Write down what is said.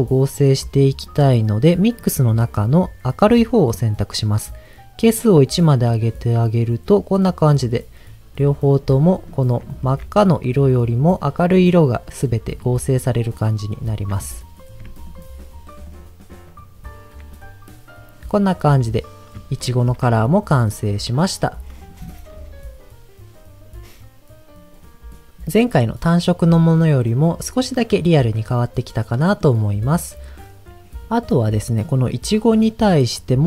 合成していきたいので、ミックスの中の明るい方を選択します。係数を1まで上げてあげると、こんな感じで、両方ともこの真っ赤の色よりも明るい色が全て合成される感じになります。こんな感じで、いちごのカラーも完成しました。前回の単色のものよりも少しだけリアルに変わってきたかなと思います。あとはですね、このいちごに対しても